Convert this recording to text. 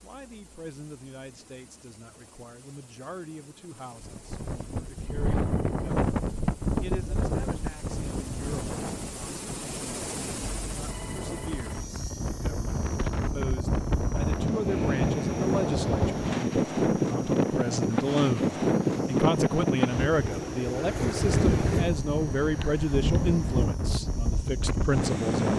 why the President of the United States does not require the majority of the two houses to carry a bill. It is an established axiom in Europe that the Constitution does not persevere government composed by the two other branches of the legislature, not the President alone. And consequently, in America, the elective system has no very prejudicial influence on the fixed principles of